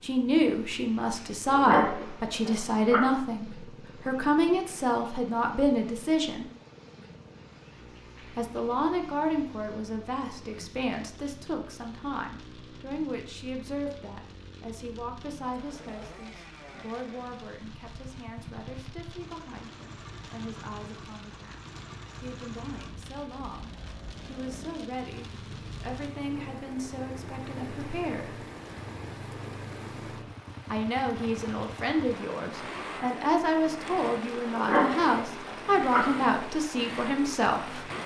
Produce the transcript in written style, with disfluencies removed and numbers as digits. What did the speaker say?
She knew she must decide, but she decided nothing. Her coming itself had not been a decision. As the lawn at Gardencourt was a vast expanse, this took some time, during which she observed that, as he walked beside his hostess, Lord Warburton kept his hands rather stiffly behind him and his eyes upon the ground. He had been dying so long. He was so ready. Everything had been so expected and prepared. I know he is an old friend of yours, and as I was told you were not in the house, I brought him out to see for himself.